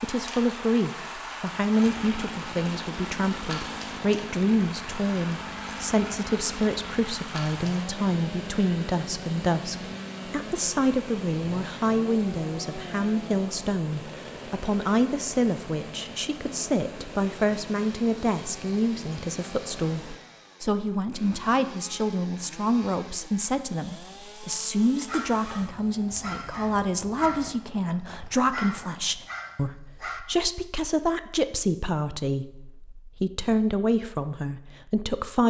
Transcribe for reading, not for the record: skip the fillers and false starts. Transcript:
It is full of grief, for how many beautiful things would be trampled, great dreams torn, sensitive spirits crucified in the time between dusk and dusk. At the side of the room were high windows of Ham Hill stone, upon either sill of which she could sit by first mounting a desk and using it as a footstool. So he went and tied his children with strong ropes and said to them, "As soon as the Draken comes in sight, call out as loud as you can, 'Drakenflesh!'" Just because of that gypsy party? He turned away from her and took 5